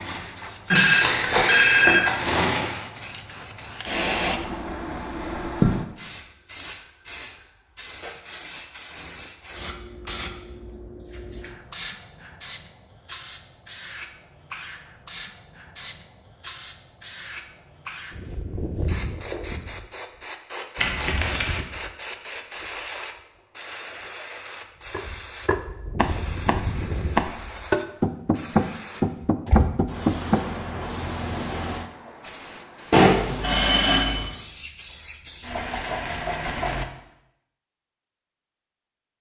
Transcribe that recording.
(no speech)